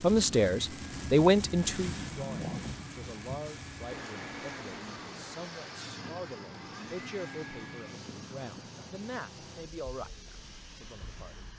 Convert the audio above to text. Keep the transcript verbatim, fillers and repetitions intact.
From the stairs, they went into the drawing room, which was a large, bright room decorated with a somewhat snarl-alone, no cheerful paper on the ground. The map may be all right, said one of the party.